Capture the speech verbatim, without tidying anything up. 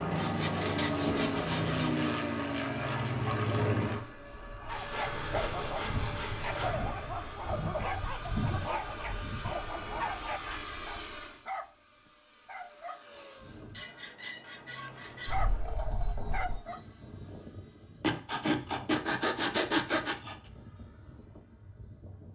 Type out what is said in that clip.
(no speech)